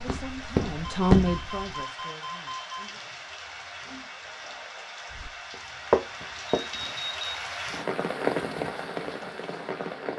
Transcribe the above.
For some time, Tom made progress toward home.